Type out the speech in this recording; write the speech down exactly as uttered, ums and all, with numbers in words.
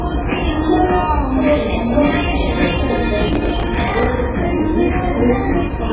(no speech)